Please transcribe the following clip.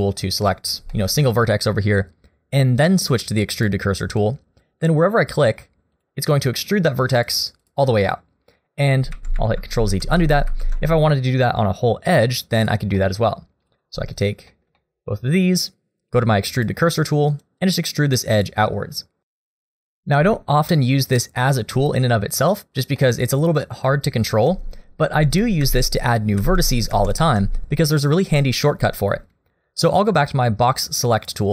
to select, single vertex over here, and then switch to the extrude to cursor tool, then wherever I click, it's going to extrude that vertex all the way out. And I'll hit Control Z to undo that. If I wanted to do that on a whole edge, then I can do that as well. So I could take both of these, go to my extrude to cursor tool, and just extrude this edge outwards. Now, I don't often use this as a tool in and of itself, just because it's a little bit hard to control, but I do use this to add new vertices all the time because there's a really handy shortcut for it. So I'll go back to my box select tool